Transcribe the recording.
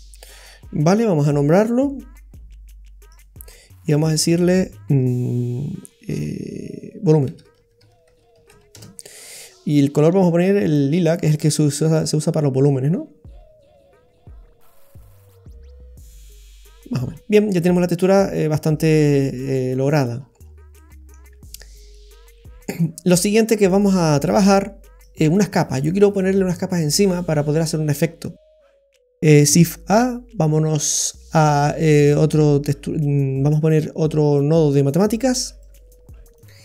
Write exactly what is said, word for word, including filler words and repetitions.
Vale, vamos a nombrarlo. Y vamos a decirle mmm, eh, volumen. Y el color vamos a poner el lila, que es el que se usa, se usa para los volúmenes, ¿no? Más o menos. Bien, ya tenemos la textura eh, bastante eh, lograda. Lo siguiente que vamos a trabajar es eh, unas capas. Yo quiero ponerle unas capas encima para poder hacer un efecto. Eh, Shift A, vámonos a eh, otro textura, vamos a poner otro nodo de matemáticas.